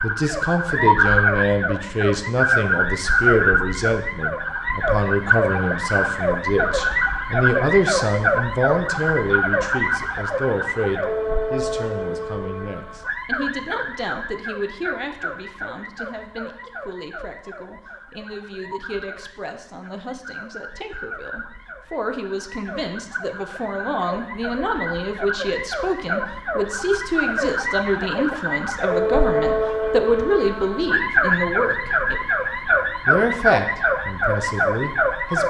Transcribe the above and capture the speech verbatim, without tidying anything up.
The discomfited young man betrays nothing of the spirit of resentment upon recovering himself from the ditch, and the other son involuntarily retreats as though afraid his turn was coming next. And he did not doubt that he would hereafter be found to have been equally practical in the view that he had expressed on the hustings at Tankerville, for he was convinced that before long the anomaly of which he had spoken would cease to exist under the influence of a government that would really believe in the work. Their effect, impressively, has